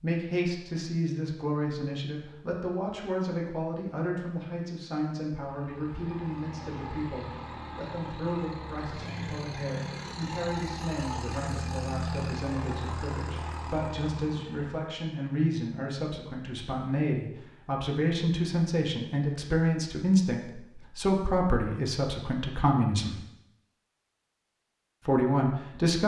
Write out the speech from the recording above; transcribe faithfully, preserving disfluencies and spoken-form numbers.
Make haste to seize this glorious initiative. Let the watchwords of equality, uttered from the heights of science and power, be repeated in the midst of the people. Let them thrill with Christ's colored hair and carry dismay into the ranks of the last representatives of privilege. But just as reflection and reason are subsequent to spontaneity, observation to sensation, and experience to instinct, so property is subsequent to communism. forty-one. Discuss